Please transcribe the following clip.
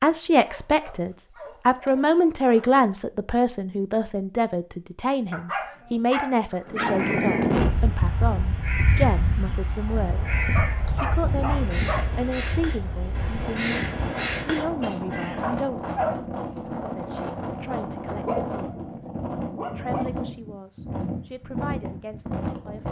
As she expected, after a momentary glance at the person who thus endeavoured to detain him, he made an effort to shake it off, and pass on. Jem muttered some words. She caught their meaning, and in a pleading voice continued, "You know Mary Barton, don't you?" said she, trying to collect her thoughts. Trembling as she was, she had provided against this by a